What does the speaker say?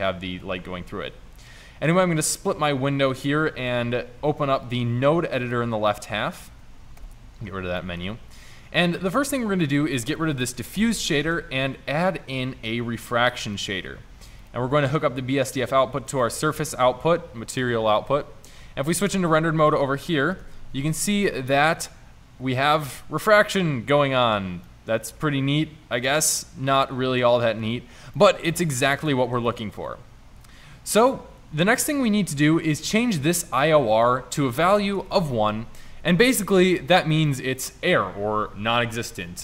have the light going through it. Anyway, I'm going to split my window here and open up the node editor in the left half. Get rid of that menu. And the first thing we're going to do is get rid of this diffuse shader and add in a refraction shader. And we're going to hook up the BSDF output to our surface output, material output. And if we switch into rendered mode over here, you can see that we have refraction going on. That's pretty neat, I guess. Not really all that neat, but it's exactly what we're looking for. So the next thing we need to do is change this IOR to a value of 1, and basically that means it's air or non-existent.